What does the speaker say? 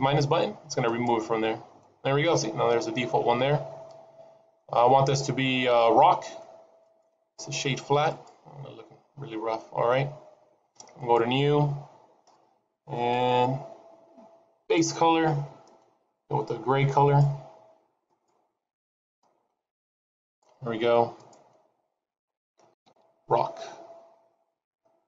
minus button, it's going to remove it from there. There we go. See, now there's the default one there. I want this to be rock. It's a shade flat. Oh, looking really rough. All right. I'll go to new and base color. Go with the gray color. There we go. Rock.